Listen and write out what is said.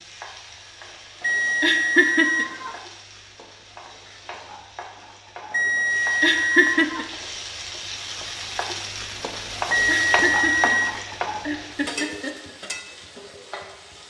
(no speech)